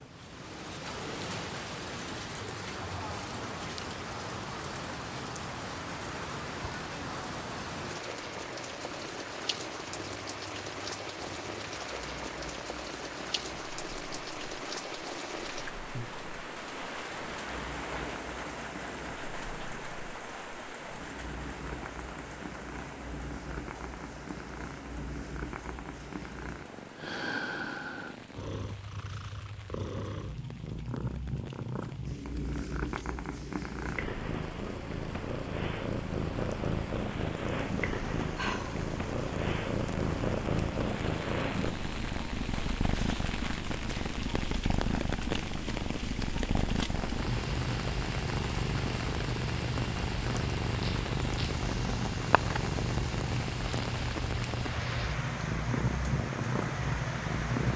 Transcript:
(no speech)